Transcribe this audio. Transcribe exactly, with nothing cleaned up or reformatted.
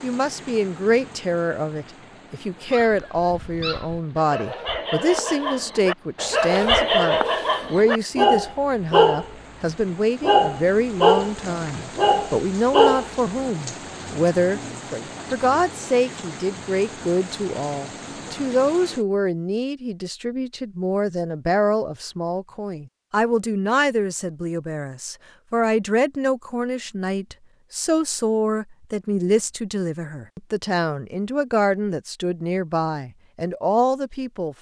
You must be in great terror of it, if you care at all for your own body. For this single stake which stands apart, where you see this horn hung up, has been waiting a very long time, but we know not for whom, whether for, for God's sake he did great good to all. To those who were in need he distributed more than a barrel of small coin. I will do neither, said Bleoberis, for I dread no Cornish knight so sore that me list to deliver her. The town into a garden that stood near by, and all the people